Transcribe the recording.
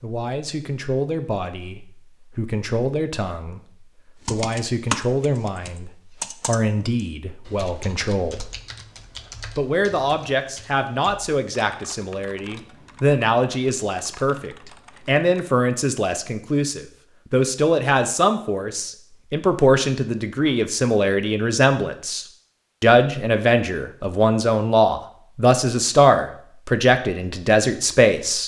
The wise who control their body, who control their tongue, the wise who control their mind, are indeed well controlled. But where the objects have not so exact a similarity, the analogy is less perfect, and the inference is less conclusive, though still it has some force in proportion to the degree of similarity and resemblance. Judge and avenger of one's own law, thus is a star projected into desert space.